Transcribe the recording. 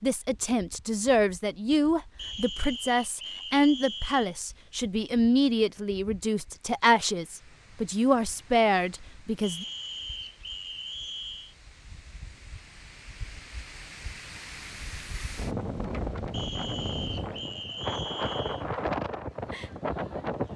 This attempt deserves that you, the princess, and the palace should be immediately reduced to ashes. But you are spared because...